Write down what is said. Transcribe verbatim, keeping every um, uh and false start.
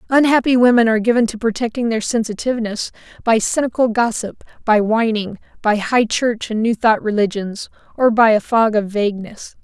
Unhappy women are given to protecting their sensitiveness by cynical gossip, by whining, by high church and New Thought religions, or by a fog of vagueness.